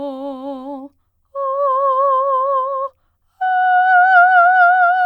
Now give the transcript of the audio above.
(no speech)